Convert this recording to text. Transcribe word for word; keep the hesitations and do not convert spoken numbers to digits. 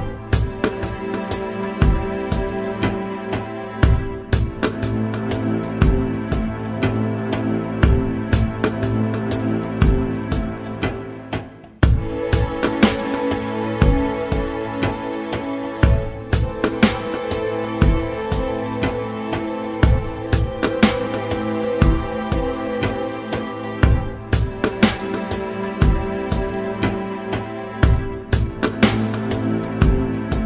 (no speech)